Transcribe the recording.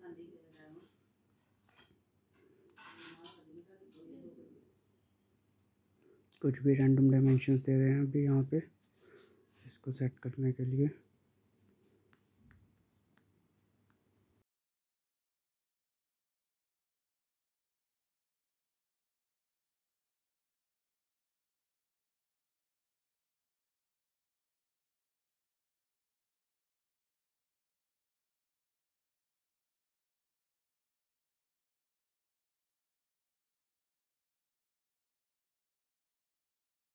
कुछ भी random dimensions दे रहे हैं अभी यहाँ पे इसको सेट करने के लिए।